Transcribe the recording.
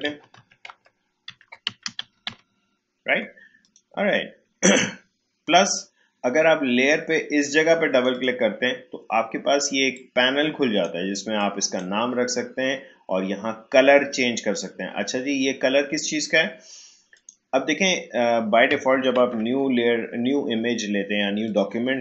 Right, alright. Plus अगर आप layer पे इस जगह पे डबल क्लिक करते हैं तो आपके पास ये एक पैनल खुल जाता है जिसमें आप इसका नाम रख सकते हैं और यहाँ कलर चेंज कर सकते हैं। अच्छा जी, ये कलर किस चीज़ का है? अब देखें बाय डिफ़ॉल्ट जब आप न्यू लेयर, न्यू इमेज लेते हैं या न्यू डॉक्यूमेंट